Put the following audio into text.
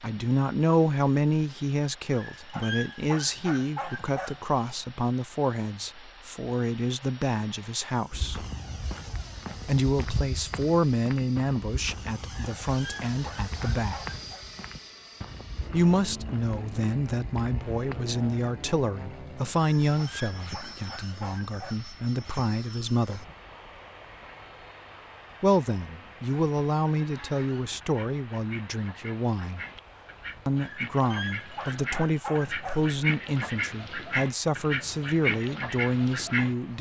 I do not know how many he has killed, but it is he who cut the cross upon the foreheads, for it is the badge of his house. And you will place 4 men in ambush at the front and at the back. You must know then that my boy was in the artillery, a fine young fellow, Captain Baumgarten, and the pride of his mother. Well then, you will allow me to tell you a story while you drink your wine. Von Gramm of the 24th Posen Infantry had suffered severely during this new